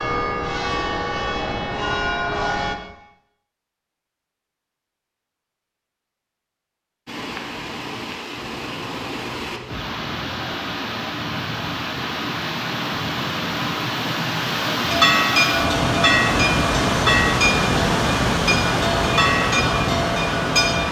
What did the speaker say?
(no speech)